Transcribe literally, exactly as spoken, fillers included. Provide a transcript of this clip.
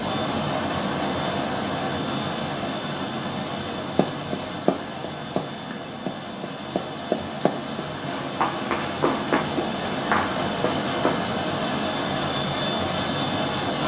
(no speech)